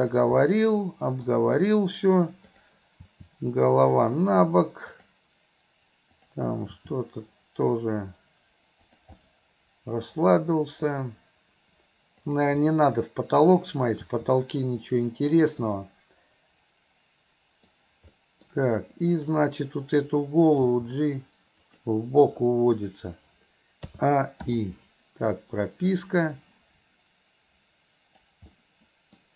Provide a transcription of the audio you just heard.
обговорил все. Голова на бок. Там что-то тоже расслабился. Наверное, не надо в потолок смотреть. В потолке ничего интересного. Так, и значит вот эту голову G в бок уводится. А, И. Так, прописка.